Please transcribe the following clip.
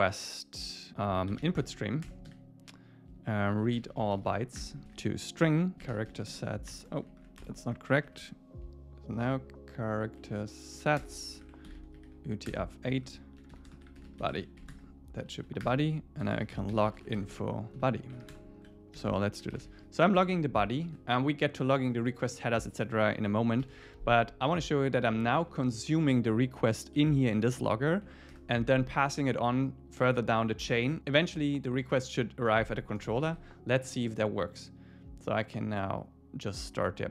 request input stream. Read all bytes to string character sets. Oh, that's not correct. So now character sets UTF-8 body. That should be the body, and I can log info body. So let's do this. So I'm logging the body, and we get to logging the request headers, etc. in a moment. But I want to show you that I'm now consuming the request in here in this logger, and then passing it on further down the chain. Eventually, the request should arrive at a controller. Let's see if that works. So I can now just start the